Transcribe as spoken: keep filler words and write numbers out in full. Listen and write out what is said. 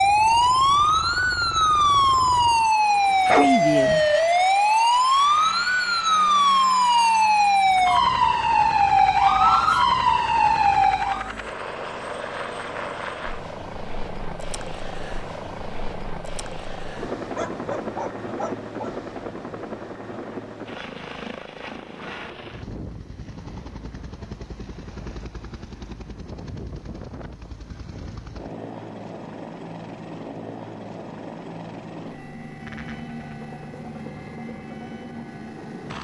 Muy bien.